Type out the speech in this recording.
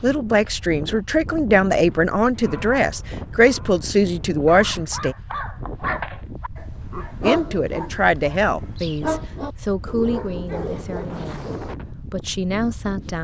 Little black streams were trickling down the apron onto the dress. Grace pulled Susie to the washing stand into it and tried to help. Please, so coolly green and discerning air. But she now sat down